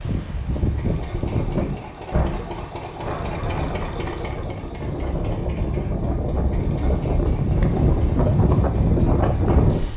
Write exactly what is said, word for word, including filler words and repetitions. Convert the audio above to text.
(no speech)